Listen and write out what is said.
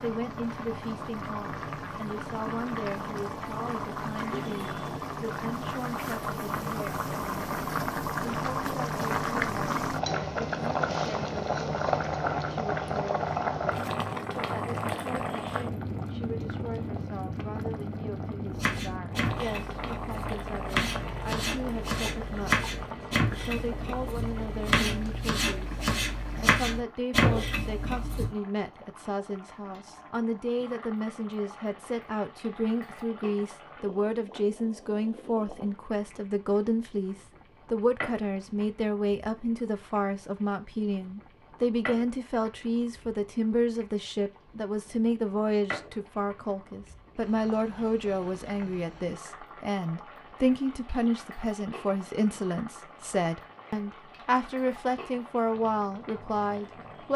They went into the feasting hall, and they saw one there who was tall as a pine tree, with unshorn tresses of hair upon his head. He told her that she would carry the supper, but that was because she would destroy herself rather than yield to his desire. Yes, replied the other, I too have said as much. So they told one another their mutual griefs. And from that day forth they constantly met at Sazin's house. On the day that the messengers had set out to bring through Greece the word of Jason's going forth in quest of the Golden Fleece, the woodcutters made their way up into the forests of Mount Pelion. They began to fell trees for the timbers of the ship that was to make the voyage to far Colchis. But my lord Hojo was angry at this, and, thinking to punish the peasant for his insolence, said, and, after reflecting for a while, replied,